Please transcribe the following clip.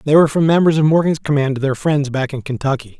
They were from members of Morgan's command to their friends back in Kentucky.